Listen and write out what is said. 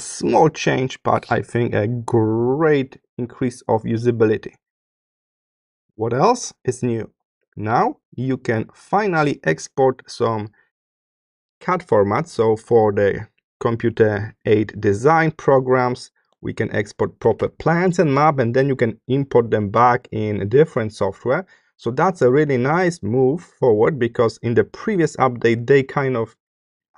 Small change, but I think a great increase of usability. What else is new? Now you can finally export some CAD formats. So for the computer-aided design programs, we can export proper plans and map, and then you can import them back in a different software. So that's a really nice move forward, because in the previous update they kind of